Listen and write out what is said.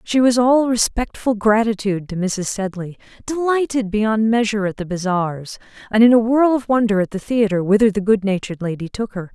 She was all respectful gratitude to Mrs. Sedley, delighted beyond measure at the bazaars, and in a whirl of wonder at the theatre whither the good-natured lady took her.